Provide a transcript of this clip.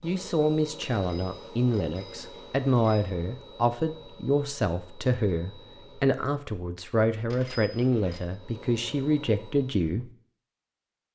You saw Miss Challoner in Lenox, admired her, offered yourself to her, and afterwards wrote her a threatening letter because she rejected you?